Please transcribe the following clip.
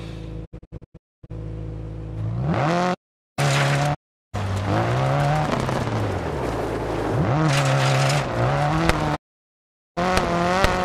(no speech)